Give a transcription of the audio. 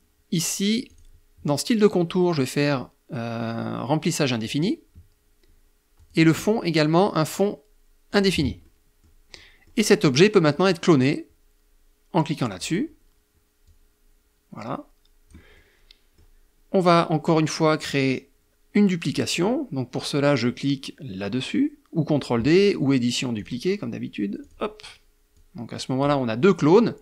Ici, dans style de contour, je vais faire remplissage indéfini. Et le fond également, un fond indéfini. Et cet objet peut maintenant être cloné en cliquant là-dessus. Voilà. On va encore une fois créer une duplication. Donc pour cela, je clique là-dessus, ou CTRL D, ou édition dupliquer, comme d'habitude. Hop. Donc à ce moment-là, on a deux clones.